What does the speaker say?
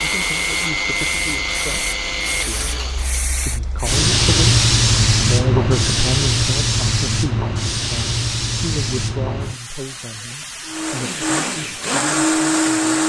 He will withdraw and pose on him.